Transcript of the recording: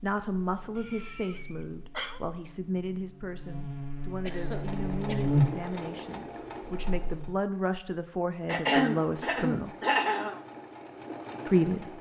Not a muscle of his face moved while he submitted his person to one of those ignominious examinations which make the blood rush to the forehead of the lowest criminal. Treated